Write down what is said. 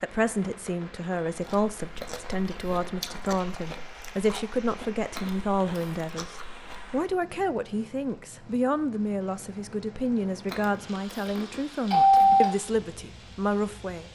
At present it seemed to her as if all subjects tended towards Mr. Thornton, as if she could not forget him with all her endeavours. Why do I care what he thinks, beyond the mere loss of his good opinion as regards my telling the truth or not? Give this liberty, my rough ways,